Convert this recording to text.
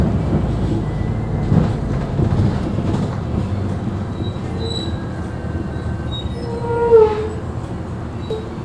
(no speech)